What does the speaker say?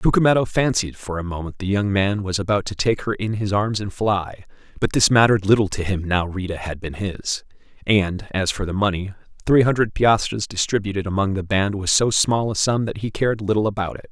Pukumeto fancied for a moment the young man was about to take her in his arms and fly, but this mattered little to him now Rita had been his. And, as for the money, 300 piastres distributed among the band was so small a sum that he cared little about it.